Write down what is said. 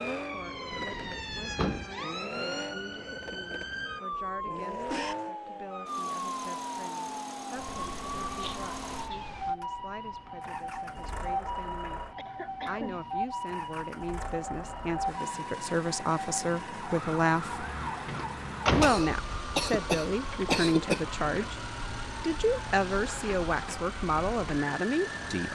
or jarred against the acceptability of his best friend. Thus it would be brought to change upon the slightest prejudice of his greatest enemy. I know if you send word it means business, answered the Secret Service officer with a laugh. Well now, said Billy, returning to the charge, did you ever see a waxwork model of anatomy?